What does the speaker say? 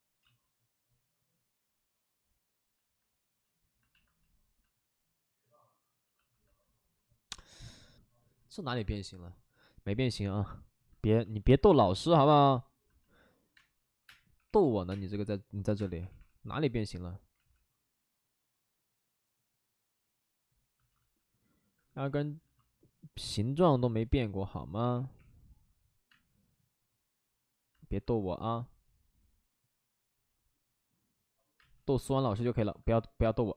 这哪里变形了？没变形啊！你别逗老师好不好？逗我呢？你这个你在这里哪里变形了？压根形状都没变过好吗？别逗我啊！逗苏安老师就可以了，不要逗我。